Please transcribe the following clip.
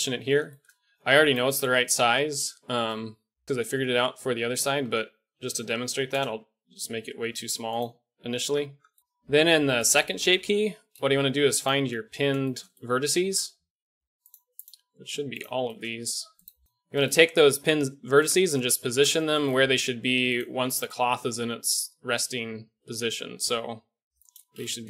it here. I already know it's the right size because I figured it out for the other side, but just to demonstrate that, I'll just make it way too small initially. Then in the second shape key, what you want to do is find your pinned vertices, which should be all of these. You want to take those pinned vertices and just position them where they should be once the cloth is in its resting position. So they should